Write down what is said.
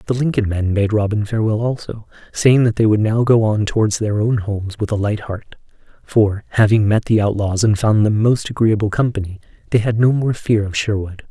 The Lincoln men bade Robin farewell also, saying that they would now go on towards their own homes with a light heart. For, having met the outlaws and found them most agreeable company, they had no more fear of Sherwood.